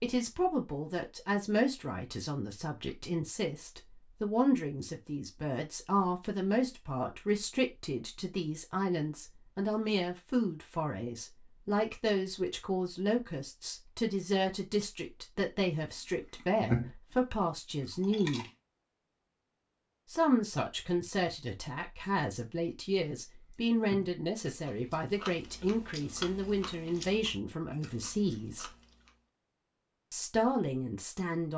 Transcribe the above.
It is probable that, as most writers on the subject insist, the wanderings of these birds are for the most part restricted to these islands, and are mere food forays, like those which cause locusts to desert a district that they have stripped bare for pastures new. Some such concerted attack has of late years been rendered necessary by the great increase in the winter invasion from overseas. Starling and stand